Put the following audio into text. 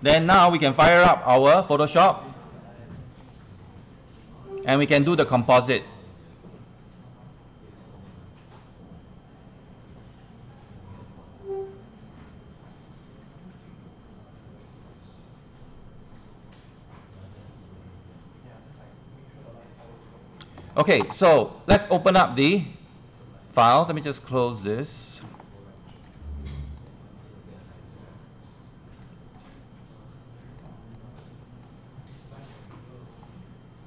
Then now we can fire up our Photoshop and we can do the composite. Okay, so let's open up the files. Let me just close this.